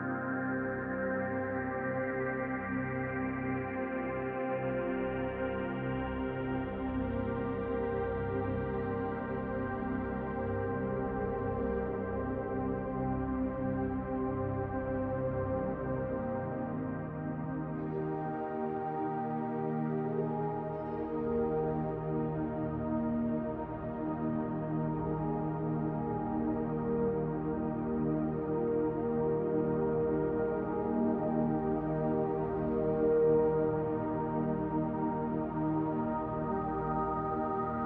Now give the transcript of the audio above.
(no speech)